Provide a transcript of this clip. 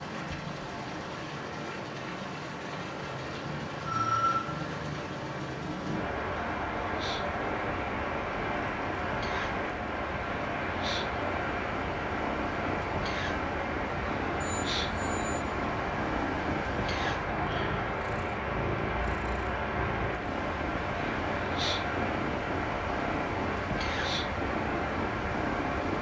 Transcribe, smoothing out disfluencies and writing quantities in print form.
(no speech)